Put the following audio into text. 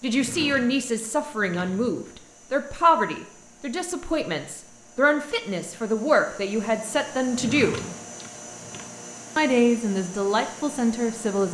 Did you see your niece's suffering unmoved? Their poverty, their disappointments, their unfitness for the work that you had set them to do? My days in this delightful center of civilization